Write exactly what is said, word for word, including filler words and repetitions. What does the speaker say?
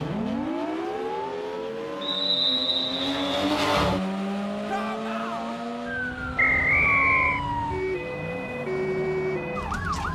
(no speech)